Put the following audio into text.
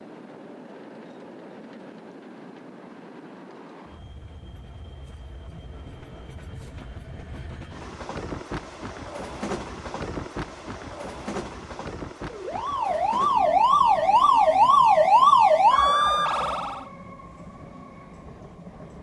(no speech)